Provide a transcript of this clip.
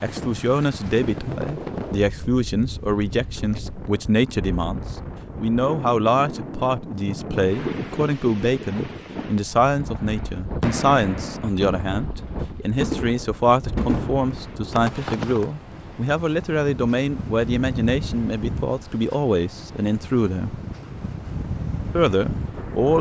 exclusiones debitae, the exclusions or rejections which nature demands, we know how large a part these play, according to Bacon, in the science of nature. In science, on the other hand, in history so far as it conforms to scientific rule, we have a literary domain where the imagination may be thought to be always an intruder. Further, all